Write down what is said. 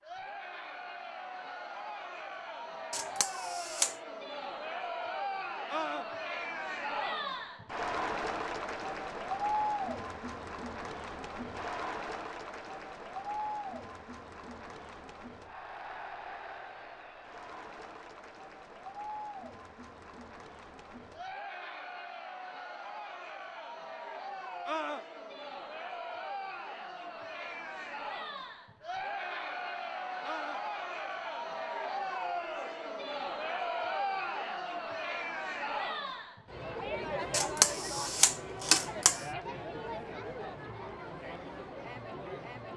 (no speech)